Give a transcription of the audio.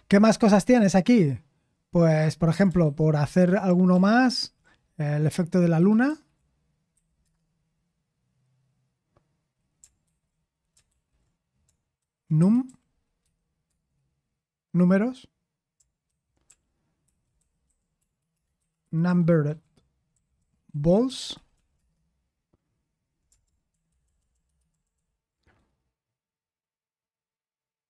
¿Qué más cosas tienes aquí? Pues, por ejemplo, por hacer alguno más, el efecto de la luna. Números. Numbered balls.